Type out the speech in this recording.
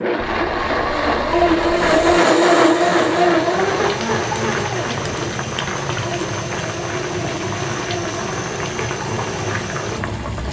(no speech)